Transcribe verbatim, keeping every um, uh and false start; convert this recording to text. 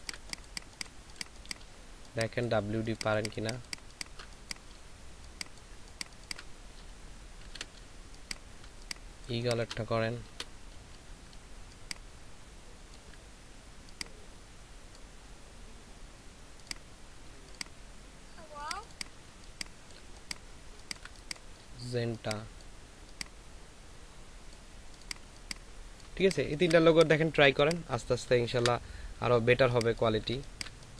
দেখেন ডাব্লিউডি পারেন কিনা। ইগলেরটা করেন। জেন্টা ঠিক আছে, এই তিনটা লোগো দেখেন ট্রাই করেন, আস্তে আস্তে ইনশাল্লাহ আরো বেটার হবে কোয়ালিটি।